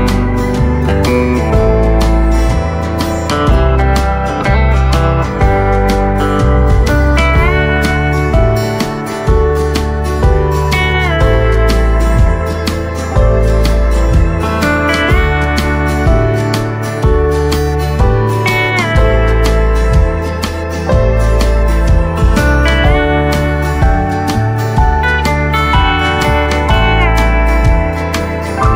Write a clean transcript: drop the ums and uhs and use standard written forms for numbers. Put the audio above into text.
(no speech)